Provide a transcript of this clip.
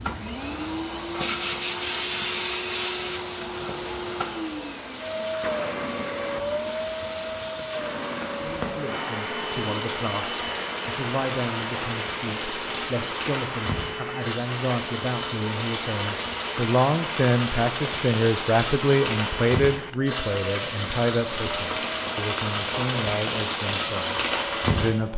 James looked him to one of the class. I shall lie down and pretend sleep, lest Jonathan have added anxiety about me when he returns. Her long, thin, practiced fingers rapidly unplaited, replaited, and tied up her toque. It was in the same way as themselves, but in a